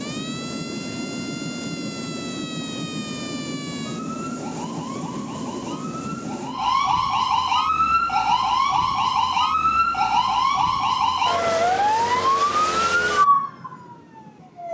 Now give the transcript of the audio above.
(no speech)